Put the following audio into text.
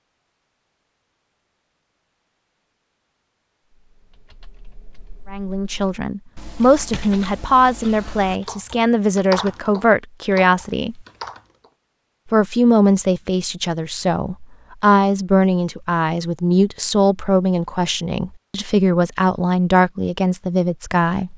Wrangling children, most of whom had paused in their play to scan the visitors with covert curiosity. For a few moments they faced each other so, eyes burning into eyes with mute soul-probing and questioning. The figure was outlined darkly against the vivid sky.